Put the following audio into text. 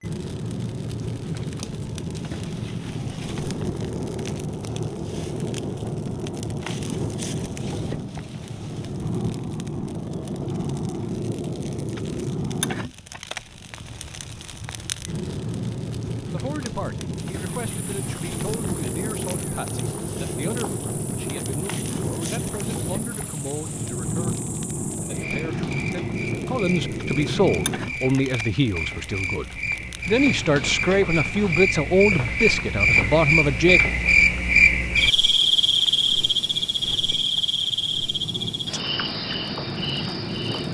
Before departing, he requested that it should be told to his dear son Patsy that the other room which he had been looking for was at present under the commode in the return room, and that the pair should be sent to Collins to be sold, only as the heels were still good. Then he starts scraping a few bits of old biscuit out of the bottom of a jig.